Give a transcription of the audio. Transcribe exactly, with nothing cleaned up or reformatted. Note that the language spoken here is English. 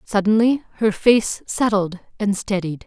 Suddenly, her face settled and steadied.